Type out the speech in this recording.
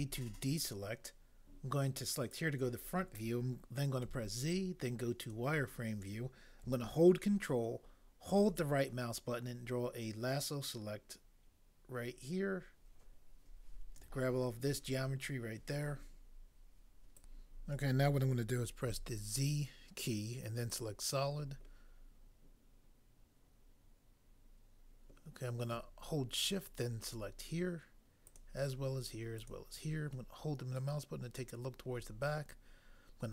need to deselect. I'm going to select here to go to the front view. I'm then going to press Z, then go to wireframe view. I'm going to hold Control, hold the right mouse button, and draw a lasso select right here. Grab off this geometry right there. Okay, now what I'm going to do is press the Z key and then select solid. Okay, I'm going to hold Shift, then select here, as well as here, as well as here. I'm going to hold the mouse button to take a look towards the back. I'm going